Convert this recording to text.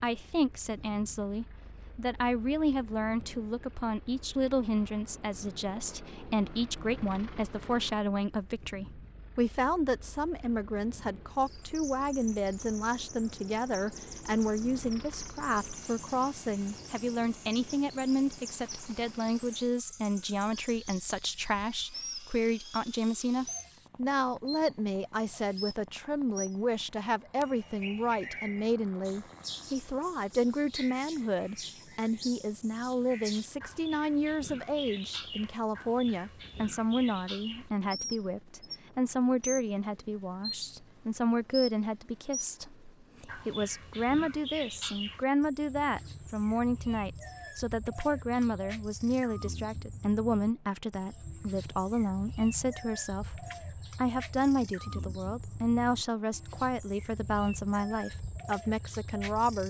"I think," said Anne slowly, "that I really have learned to look upon each little hindrance as a jest and each great one as the foreshadowing of victory." We found that some immigrants had caulked 2 wagon beds and lashed them together and were using this craft for crossing. "Have you learned anything at Redmond except dead languages and geometry and such trash?" queried Aunt Jamesina. "Now let me," I said with a trembling wish to have everything right and maidenly. "He thrived and grew to manhood, and he is now living 69 years of age in California." "And some were naughty and had to be whipped, and some were dirty and had to be washed, and some were good and had to be kissed. It was 'Grandma, do this,' and 'Grandma, do that,' from morning to night, so that the poor grandmother was nearly distracted. And the woman, after that, lived all alone and said to herself, 'I have done my duty to the world, and now shall rest quietly for the balance of my life.'" Of Mexican robbers